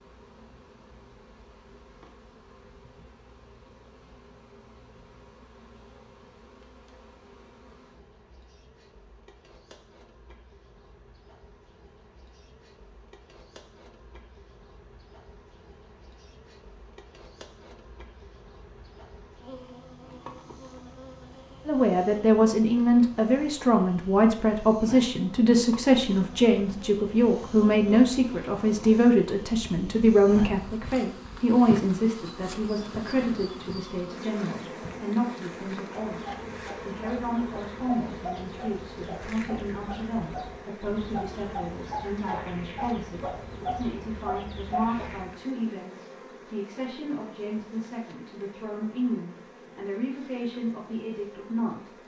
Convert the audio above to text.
Aware that there was in England a very strong and widespread opposition to the succession of James, Duke of York, who made no secret of his devoted attachment to the Roman Catholic faith. He always insisted that he was accredited to the States General, and not to the Prince of Orange. He carried on correspondence and intrigues with the Council in Amsterdam, opposed to the Stadtholder's anti-French policy. 1885 was marked by two events: the accession of James II to the throne of England, and the revocation of the Edict of Nantes,